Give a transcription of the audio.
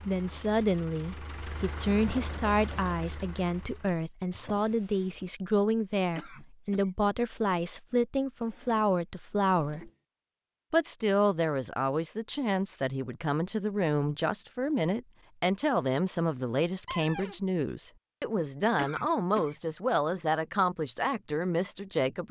Then suddenly, he turned his tired eyes again to earth and saw the daisies growing there and the butterflies flitting from flower to flower. But still, there was always the chance that he would come into the room just for a minute and tell them some of the latest Cambridge news. It was done almost as well as that accomplished actor, Mr. Jacob